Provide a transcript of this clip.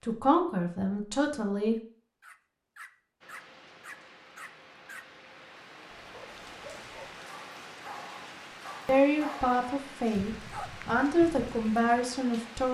to conquer them totally. Carry your path of faith under the comparison of